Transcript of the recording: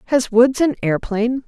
Has Woods an airplane?